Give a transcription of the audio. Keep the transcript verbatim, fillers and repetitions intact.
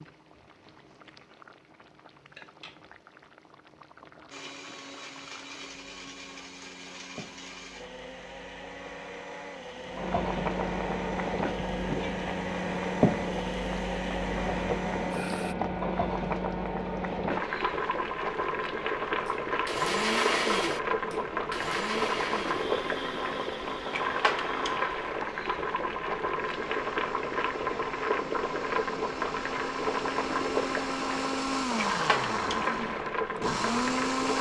(no speech)